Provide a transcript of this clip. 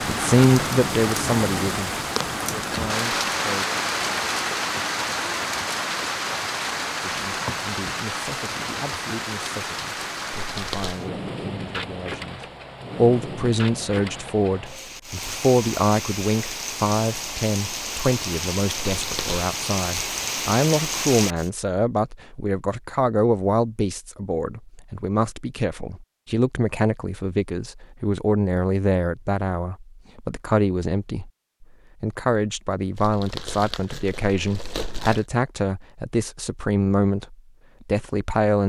It seemed that there was somebody with him. Absolute necessity of complying with the King's regulations. All the prison surged forward, and before the eye could wink, 5, 10, 20 of the most desperate were outside. I am not a cruel man, sir, but we have got a cargo of wild beasts aboard, and we must be careful. She looked mechanically for Vickers, who was ordinarily there at that hour, but the cuddy was empty. Encouraged by the violent excitement of the occasion, had attacked her at this supreme moment. Deathly pale and